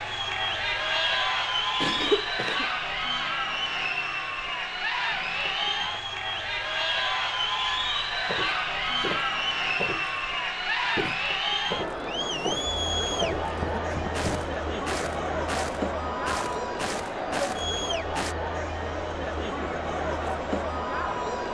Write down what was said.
(no speech)